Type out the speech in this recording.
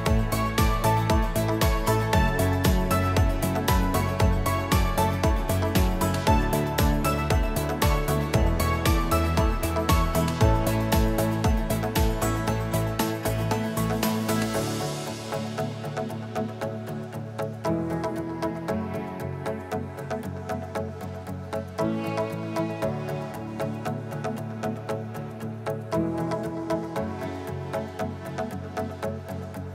(no speech)